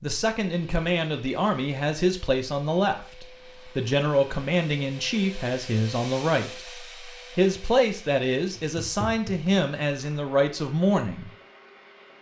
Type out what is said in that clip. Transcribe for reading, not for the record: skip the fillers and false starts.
The second in command of the army has his place on the left. The general commanding in chief has his on the right. His place, that is assigned to him as in the rites of mourning.